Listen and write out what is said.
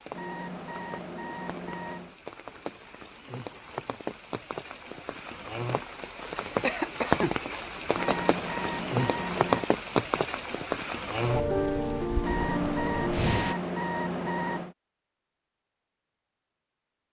(no speech)